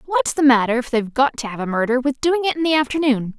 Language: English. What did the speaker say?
What's the matter if they've got to have a murder with doing it in the afternoon?